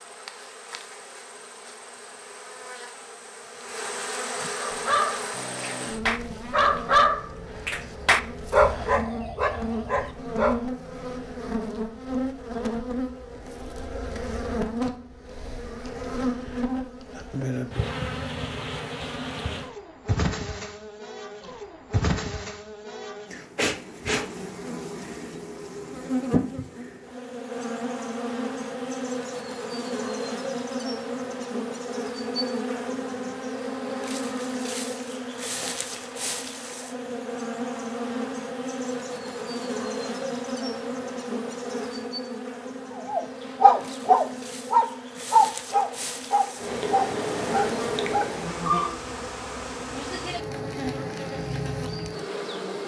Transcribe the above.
(no speech)